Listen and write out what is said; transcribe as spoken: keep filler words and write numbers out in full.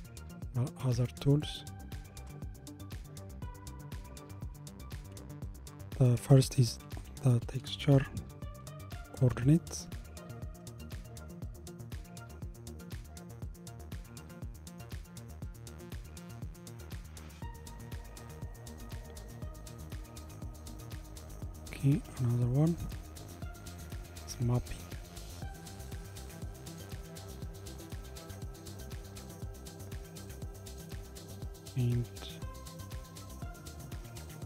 other tools. The first is the texture coordinates. Okay, another one is mapping. And